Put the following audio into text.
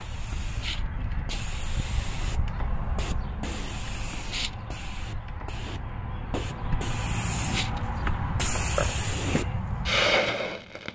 (no speech)